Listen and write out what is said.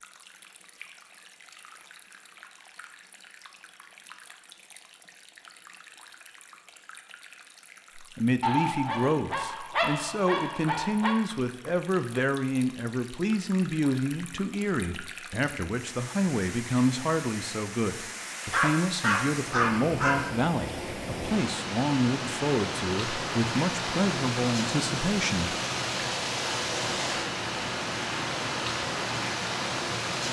Mid-leafy growths, and so it continues with ever-varying, ever-pleasing beauty to Erie, after which the highway becomes hardly so good. The famous and beautiful Mohawk Valley, a place long looked forward to with much pleasurable anticipation.